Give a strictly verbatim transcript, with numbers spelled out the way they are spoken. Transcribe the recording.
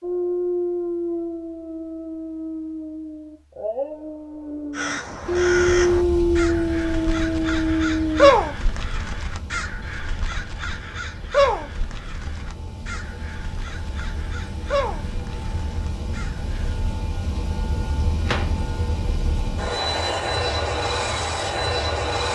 (no speech)